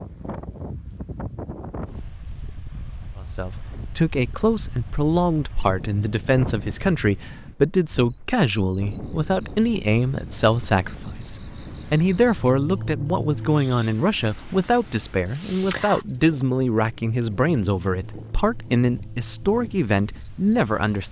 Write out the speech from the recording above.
Rostov took a close and prolonged part in the defense of his country, but did so casually, without any aim at self-sacrifice. And he therefore looked at what was going on in Russia without despair and without dismally racking his brains over it. Part in an historic event never understood